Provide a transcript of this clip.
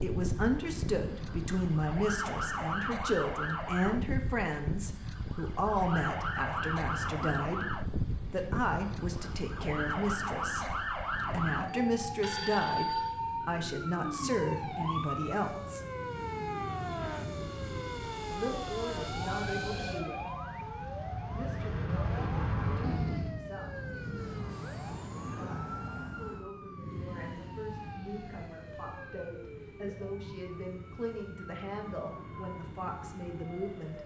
It was understood between my mistress and her children and her friends, who all met after master died, that I was to take care of mistress, and after mistress died I should not serve anybody else. The little boy was not able to do it. Mr. Llewellyn did not do it himself. Gus pulled open the door and the first newcomer popped out, as though she had been clinging to the handle when the fox made the movement.